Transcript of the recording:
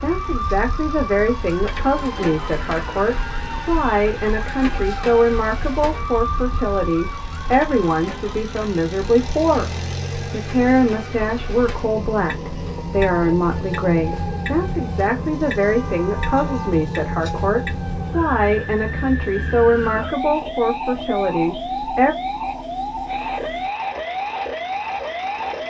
"That's exactly the very thing that puzzles me," said Harcourt. "Why, in a country so remarkable for fertility, everyone should be so miserably poor. His hair and moustache were coal black. They are a motley gray." "That's exactly the very thing that puzzles me," said Harcourt. "Why, in a country so remarkable for fertility,